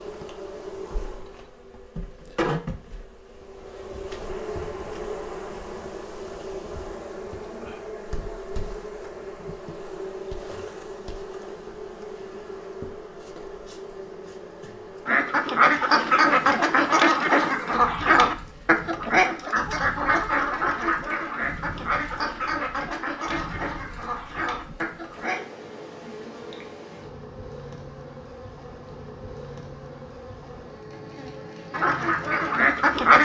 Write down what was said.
(no speech)